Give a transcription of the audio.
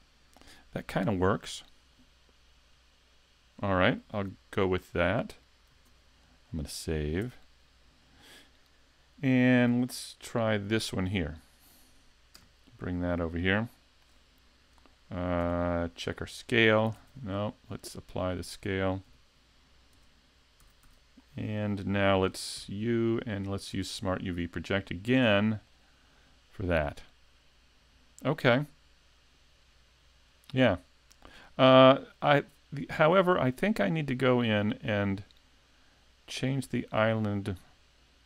That kind of works. All right, I'll go with that. I'm going to save. And let's try this one here. Bring that over here. Check our scale. No, let's apply the scale. And now let's use Smart UV Project again for that. Okay. Yeah. However, I think I need to go in and change the island